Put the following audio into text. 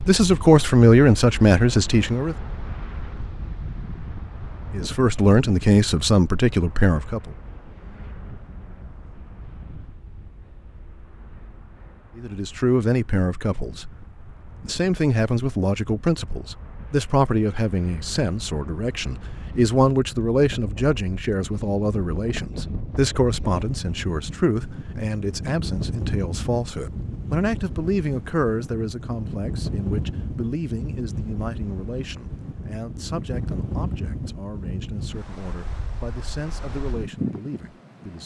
This is of course familiar in such matters as teaching arithmetic. It is first learnt in the case of some particular pair of couple. That it is true of any pair of couples. The same thing happens with logical principles. This property of having a sense or direction is one which the relation of judging shares with all other relations. This correspondence ensures truth, and its absence entails falsehood. When an act of believing occurs, there is a complex in which believing is the uniting relation, and subject and objects are arranged in a certain order by the sense of the relation of believing.